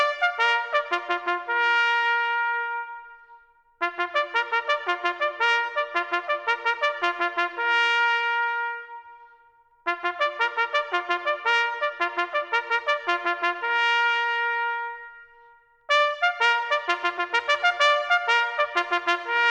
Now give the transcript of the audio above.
(no speech)